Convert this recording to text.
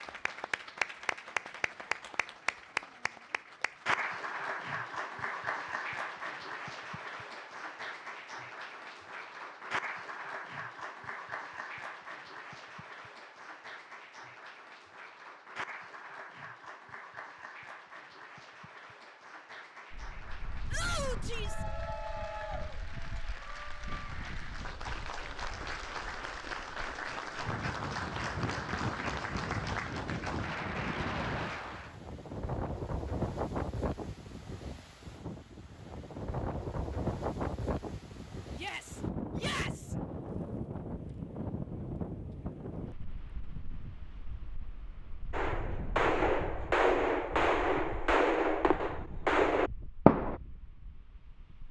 Jeez! Yes! Yes!